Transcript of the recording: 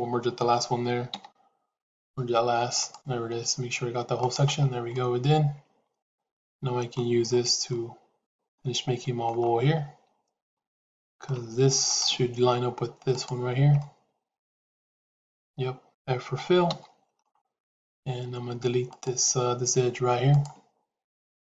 We'll merge at the last one there. Merge that last. There it is. Make sure we got the whole section. There we go. It did. Now I can use this to finish making my wall here, because this should line up with this one right here. Yep. F for fill. And I'm gonna delete this this edge right here.